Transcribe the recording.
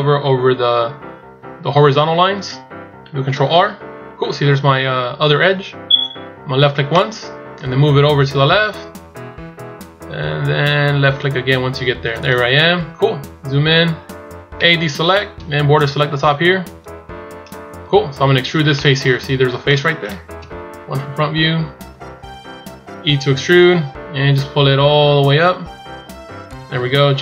over the horizontal lines. Do Control R. Cool. See, there's my other edge. I'm gonna left click once and then move it over to the left, and then left click again once you get there. There I am. Cool. Zoom in, A deselect, and border select the top here. Cool. So I'm gonna extrude this face here. See, there's a face right there. One for front view. E to extrude, and just pull it all the way up. There we go.